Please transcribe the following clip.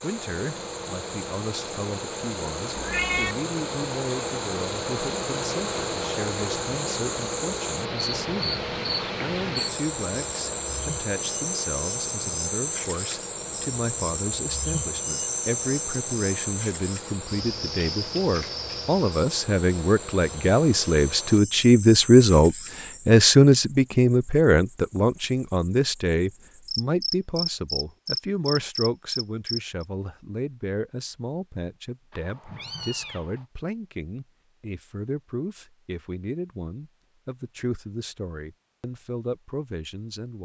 Winter, like the honest fellow that he was, immediately married the girl who had consented to share his uncertain fortune as a sailor, and the two blacks attached themselves, as a matter of course, to my father's establishment. Every preparation had been completed the day before, all of us having worked like galley slaves to achieve this result as soon as it became apparent that launching on this day might be possible. A few more strokes of Winter's shovel laid bare a small patch of damp, discolored planking, a further proof, if we needed one, of the truth of the story, and filled up provisions and